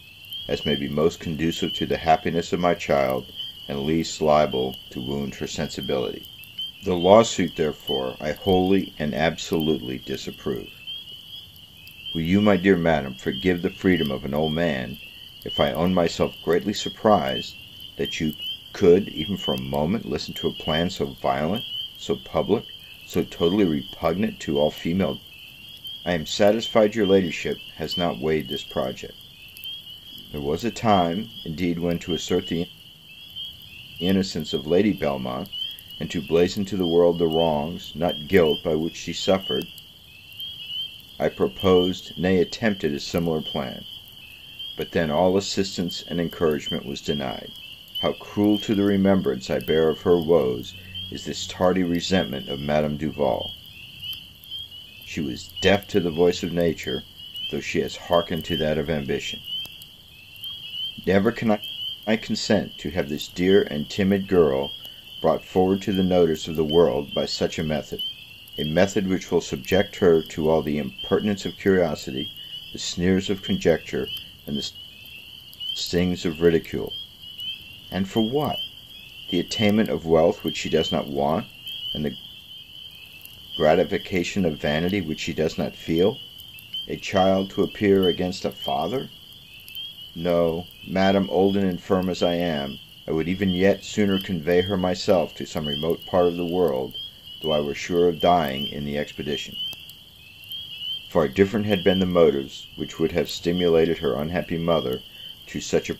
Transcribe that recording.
as may be most conducive to the happiness of my child, and least liable to wound her sensibility. The lawsuit, therefore, I wholly and absolutely disapprove. Will you, my dear Madam, forgive the freedom of an old man, if I own myself greatly surprised that you could, even for a moment, listen to a plan so violent, so public, so totally repugnant to all female? I am satisfied your Ladyship has not weighed this project. There was a time, indeed, when to assert the innocence of Lady Belmont, and to blazon to the world the wrongs, not guilt, by which she suffered, I proposed, nay, attempted a similar plan. But then all assistance and encouragement was denied. How cruel to the remembrance I bear of her woes is this tardy resentment of Madame Duval! She was deaf to the voice of nature, though she has hearkened to that of ambition. Never can I consent to have this dear and timid girl brought forward to the notice of the world by such a method which will subject her to all the impertinence of curiosity, the sneers of conjecture, and the stings of ridicule. And for what? The attainment of wealth which she does not want, and the gratification of vanity which she does not feel? A child to appear against a father? No, Madam, old and infirm as I am, I would even yet sooner convey her myself to some remote part of the world, though I were sure of dying in the expedition. Far different had been the motives which would have stimulated her unhappy mother to such a